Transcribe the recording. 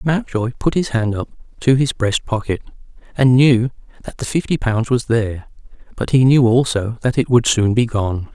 Mountjoy put his hand up to his breast pocket, and knew that the £50 was there, but he knew also that it would soon be gone.